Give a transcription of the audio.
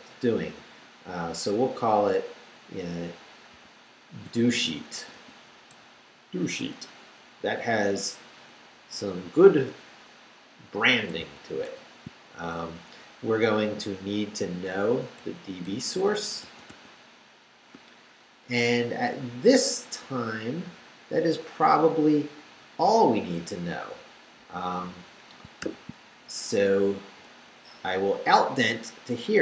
doing. So we'll call it due sheet. Due sheet. That has some good branding to it. We're going to need to know the DB source. And at this time, that is probably all we need to know. So I will outdent to here.